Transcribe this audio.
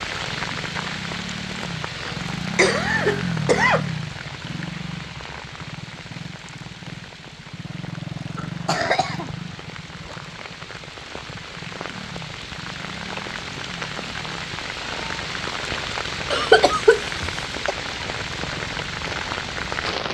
(no speech)